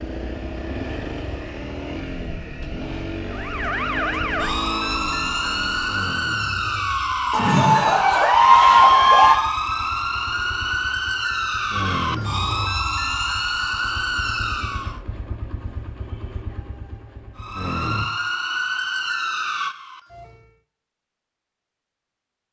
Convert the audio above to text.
(no speech)